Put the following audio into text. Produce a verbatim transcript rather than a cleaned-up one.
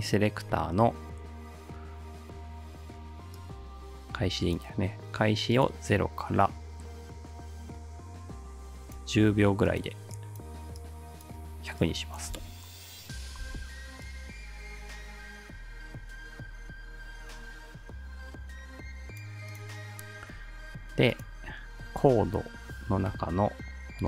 セレクターの開始でいいんだよね。開始をゼロからじゅうびょうぐらいでひゃくにしますと。で、コードの中の